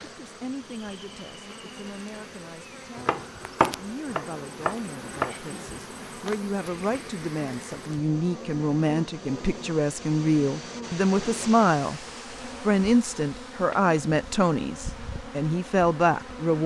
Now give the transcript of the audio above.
If there's anything I detest, it's an Americanized brutality. Here in Valedolmo, of all places, where you have a right to demand something unique and romantic and picturesque and real, then with a smile. For an instant, her eyes met Tony's, and he fell back, rewarded.